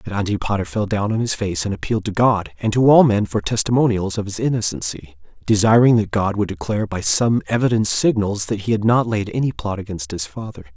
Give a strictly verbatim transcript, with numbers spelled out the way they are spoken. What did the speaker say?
And Antipater fell down on his face and appealed to God and to all men for testimonials of his innocency, desiring that God would declare by some evident signals that he had not laid any plot against his father.